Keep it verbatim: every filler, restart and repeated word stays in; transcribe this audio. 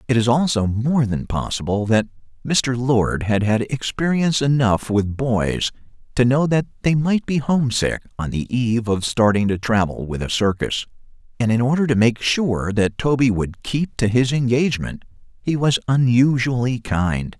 It is also more than possible that Mister Lord had had experience enough with boys to know that they might be homesick on the eve of starting to travel with a circus, and in order to make sure that Toby would keep to his engagement, he was unusually kind.